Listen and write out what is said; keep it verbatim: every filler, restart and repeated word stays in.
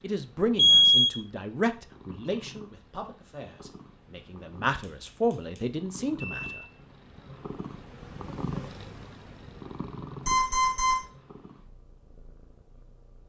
It is bringing us into direct relation with public affairs, making them matter as formerly they didn't seem to matter.